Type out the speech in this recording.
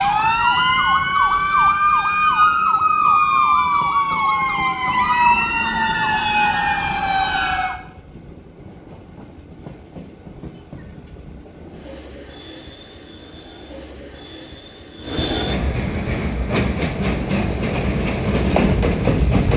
(no speech)